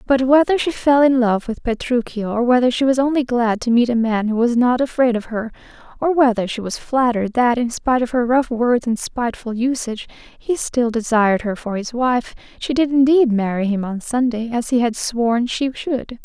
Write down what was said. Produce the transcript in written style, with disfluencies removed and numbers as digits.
But whether she fell in love with Petruchio, or whether she was only glad to meet a man who was not afraid of her, or whether she was flattered that, in spite of her rough words and spiteful usage, he still desired her for his wife, she did indeed marry him on Sunday, as he had sworn she should.